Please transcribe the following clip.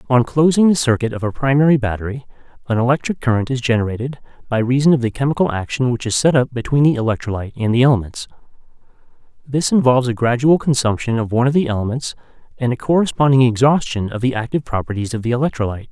On closing the circuit of a primary battery, an electric current is generated by reason of the chemical action which is set up between the electrolyte and the elements. This involves a gradual consumption of one of the elements and a corresponding exhaustion of the active properties of the electrolyte.